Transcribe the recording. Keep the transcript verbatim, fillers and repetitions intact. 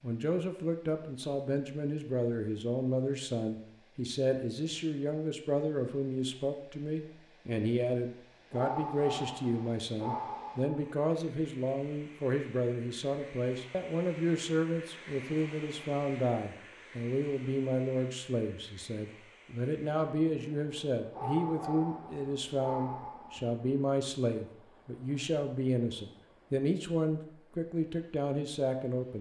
When Joseph looked up and saw Benjamin his brother, his own mother's son, he said, "Is this your youngest brother of whom you spoke to me?" And he added, "God be gracious to you, my son." Then because of his longing for his brother, he sought a place. "Let one of your servants with whom it is found die, and we will be my Lord's slaves," he said. "Let it now be as you have said. He with whom it is found shall be my slave, but you shall be innocent." Then each one quickly took down his sack and opened